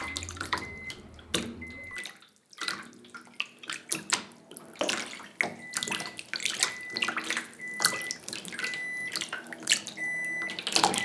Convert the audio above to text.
(no speech)